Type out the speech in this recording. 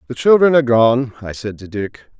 "The children are gone," I said to Dick.